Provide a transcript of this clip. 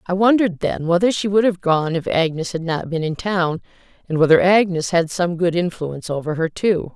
I wondered then whether she would have gone if Agnes had not been in town, and whether Agnes had some good influence over her, too.